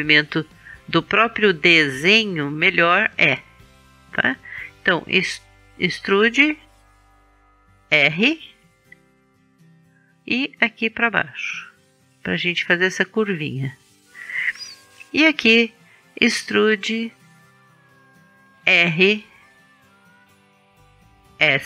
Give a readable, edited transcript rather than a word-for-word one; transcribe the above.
do próprio desenho, melhor é, tá? Então, extrude R e aqui para baixo, para a gente fazer essa curvinha. E aqui, extrude R, S.